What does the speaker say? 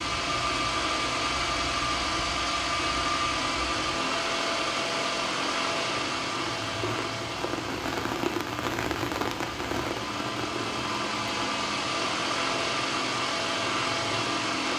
(no speech)